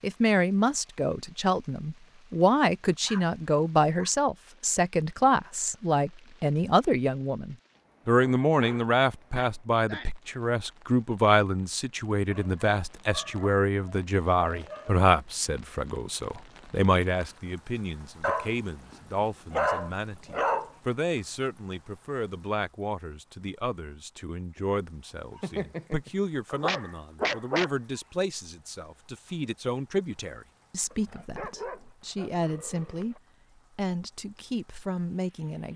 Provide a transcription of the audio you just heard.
If Mary must go to Cheltenham, why could she not go by herself, second class, like any other young woman? During the morning, the raft passed by the picturesque group of islands situated in the vast estuary of the Javari. Perhaps, said Fragoso, they might ask the opinions of the caimans, dolphins, and manatees, for they certainly prefer the black waters to the others to enjoy themselves in. Peculiar phenomenon, for the river displaces itself to feed its own tributary. To speak of that, she added simply, and to keep from making an